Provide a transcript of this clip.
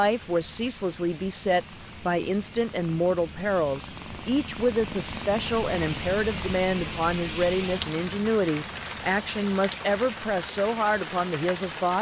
Life were ceaselessly beset by instant and mortal perils, each with its especial and imperative demand upon his readiness and ingenuity. Action must ever press so hard upon the heels of thought